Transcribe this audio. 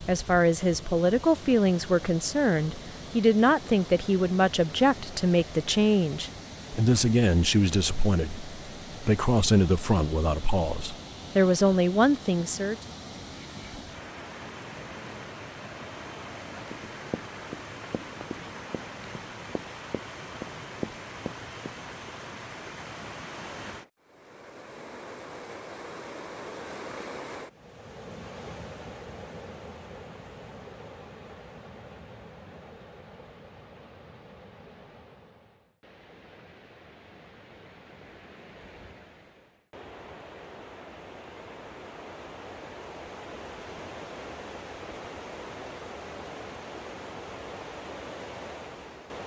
As far as his political feelings were concerned, he did not think that he would much object to make the change. In this again she was disappointed. They crossed into the front without a pause. There was only one thing certain.